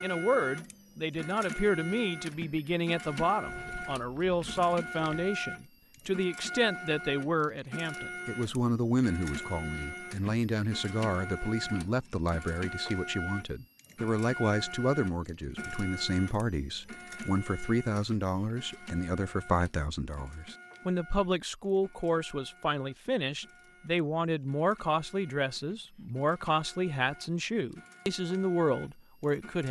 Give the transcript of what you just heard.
In a word, they did not appear to me to be beginning at the bottom, on a real solid foundation, to the extent that they were at Hampton. It was one of the women who was calling me, and laying down his cigar, the policeman left the library to see what she wanted. There were likewise 2 other mortgages between the same parties, one for $3,000 and the other for $5,000. When the public school course was finally finished, they wanted more costly dresses, more costly hats and shoes, places in the world where it could